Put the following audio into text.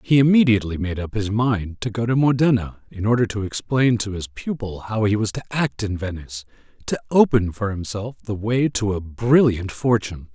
He immediately made up his mind to go to Modena in order to explain to his pupil how he was to act in Venice, to open for himself the way to a brilliant fortune.